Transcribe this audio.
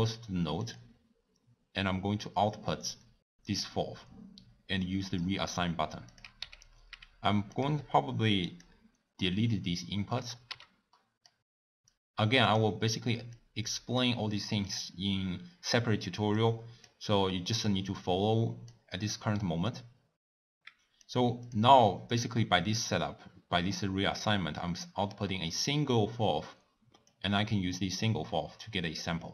first node, and I'm going to output this 4 and use the reassign button. I'm going to probably delete these inputs. Again, I will basically explain all these things in separate tutorial, so you just need to follow at this current moment. So now basically by this setup, by this reassignment, I'm outputting a single 4, and I can use this single 4 to get a sample.